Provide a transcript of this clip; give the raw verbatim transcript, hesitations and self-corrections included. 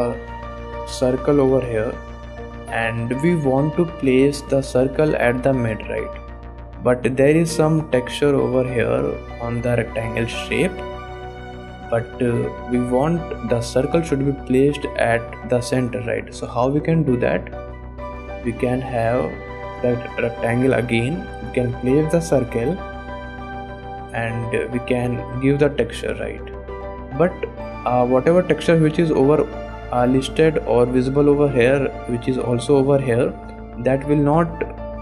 a circle over here, and we want to place the circle at the mid, right? But there is some texture over here on the rectangle shape, but uh, we want the circle should be placed at the center, right? So how we can do that? We can have that rectangle again, we can place the circle and we can give the texture, right? But uh, whatever texture which is over uh, listed or visible over here, which is also over here, that will not